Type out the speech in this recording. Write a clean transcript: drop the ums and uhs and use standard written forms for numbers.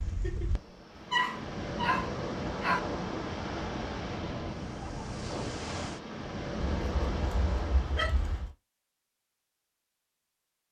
(no speech)